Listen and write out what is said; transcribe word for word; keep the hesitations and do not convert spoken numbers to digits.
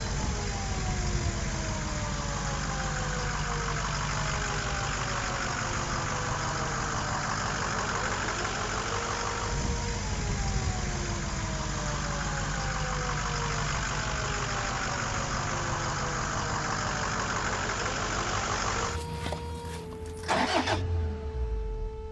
(no speech)